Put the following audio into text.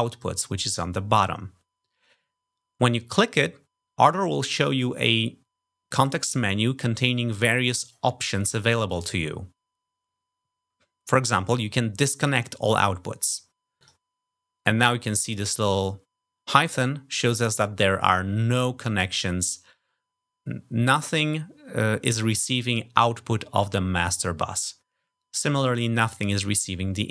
outputs, which is on the bottom. When you click it, Ardour will show you a context menu containing various options available to you. For example, you can disconnect all outputs. And now you can see this little hyphen shows us that there are no connections. Nothing is receiving output of the master bus. Similarly, nothing is receiving the